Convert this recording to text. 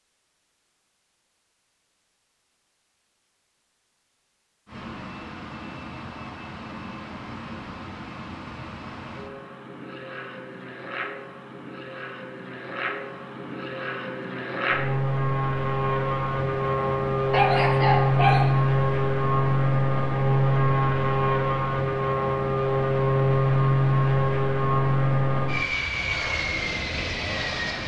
(no speech)